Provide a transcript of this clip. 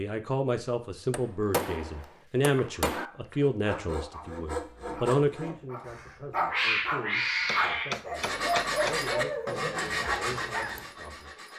I call myself a simple bird gazer, an amateur, a field naturalist, if you will. But on occasions like the present,